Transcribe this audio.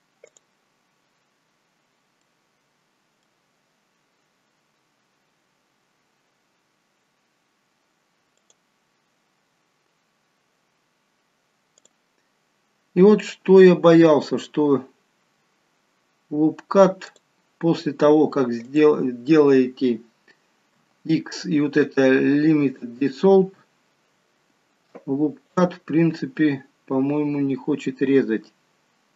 И вот что я боялся, что лупкат после того, как делаете X и вот это Limited Dissolve, лупкат в принципе, по-моему, не хочет резать.